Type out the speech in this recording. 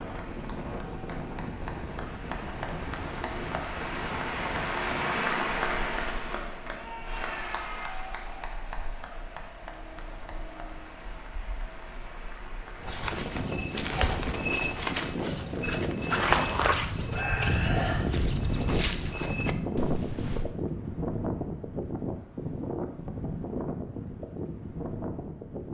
(no speech)